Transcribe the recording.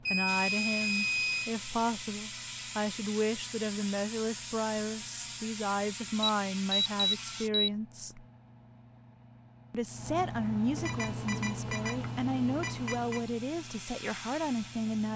and I to him, if possible, I should wish that of the measureless briars these eyes of mine might have experience. It is set on music lessons, Miss Barry, and I know too well what it is to set your heart on a thing and not